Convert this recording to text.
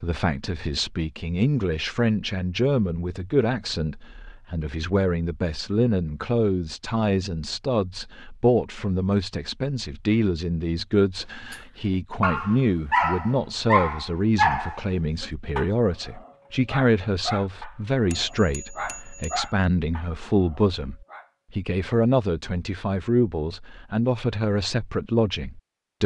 The fact of his speaking English, French and German with a good accent, and of his wearing the best linen, clothes, ties and studs, bought from the most expensive dealers in these goods, he quite knew would not serve as a reason for claiming superiority. She carried herself very straight, expanding her full bosom. He gave her another 25 roubles and offered her a separate lodging.